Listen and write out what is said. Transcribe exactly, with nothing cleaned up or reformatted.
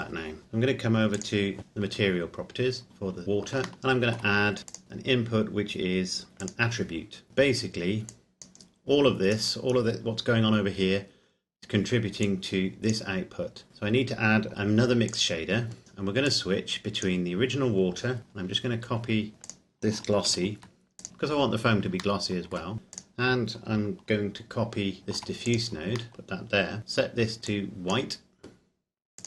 Now I'm going to come over to the material properties for the water, and I'm going to add an input which is an attribute. Basically all of this, all of the, what's going on over here is contributing to this output. So I need to add another mix shader, and we're going to switch between the original water. I'm just going to copy this glossy because I want the foam to be glossy as well. And I'm going to copy this diffuse node, put that there, set this to white.